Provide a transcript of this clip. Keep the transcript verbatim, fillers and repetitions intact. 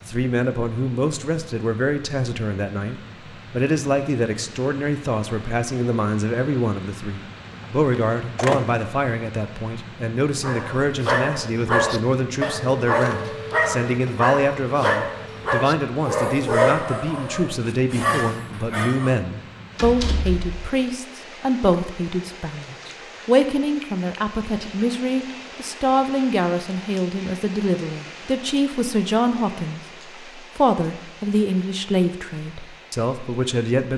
Three men upon whom most rested were very taciturn that night, but it is likely that extraordinary thoughts were passing in the minds of every one of the three. Beauregard, drawn by the firing at that point, and noticing the courage and tenacity with which the Northern troops held their ground, sending in volley after volley, divined at once that these were not the beaten troops of the day before, but new men. Both hated priests, and both hated Spaniards. Wakening from their apathetic misery, the starveling garrison hailed him as the deliverer. Their chief was Sir John Hawkins, father of the English slave trade, self but which had yet been